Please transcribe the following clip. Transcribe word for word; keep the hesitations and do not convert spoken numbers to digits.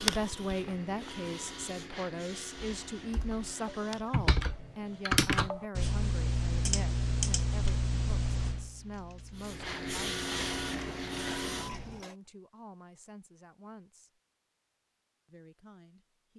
The best way in that case, said Porthos, is to eat no supper at all. And yet I am very hungry, I admit, and everything looks and smells most delightful, appealing to all my senses at once. Very kind.